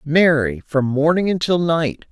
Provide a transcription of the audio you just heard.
Mary, from morning until night,